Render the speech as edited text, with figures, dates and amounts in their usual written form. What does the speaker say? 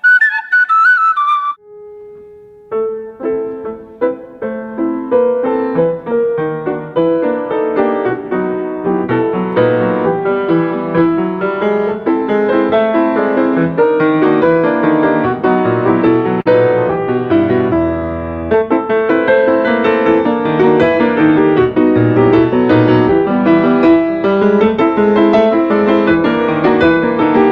(no speech)